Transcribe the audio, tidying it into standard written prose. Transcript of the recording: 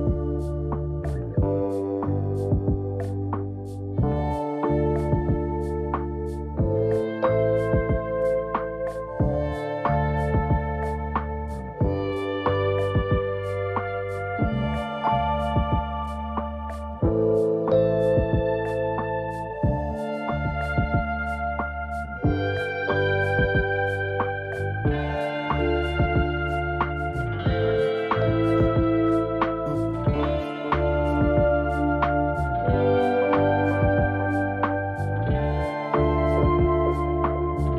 (no speech)